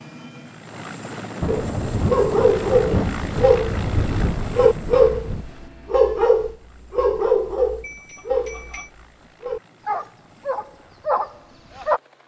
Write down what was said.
(no speech)